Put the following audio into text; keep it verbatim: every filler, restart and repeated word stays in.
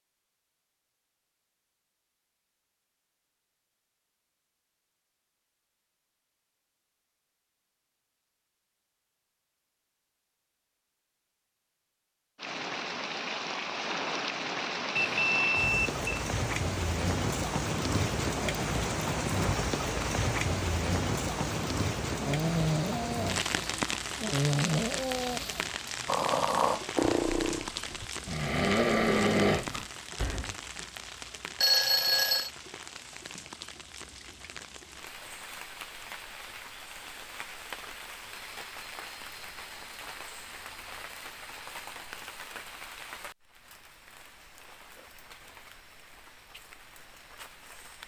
(no speech)